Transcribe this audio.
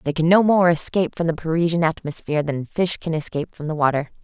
They can no more escape from the Parisian atmosphere than fish can escape from the water.